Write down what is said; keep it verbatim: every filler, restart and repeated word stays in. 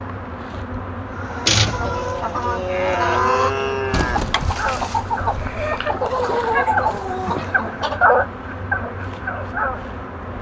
(no speech)